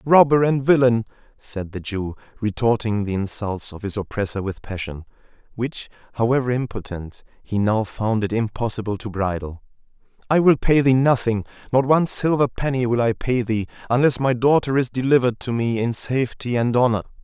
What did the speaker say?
"Robber and villain," said the Jew, retorting the insults of his oppressor with passion, which, however impotent, he now found it impossible to bridle. "I will pay thee nothing, not 1 silver penny will I pay thee, unless my daughter is delivered to me in safety and honor."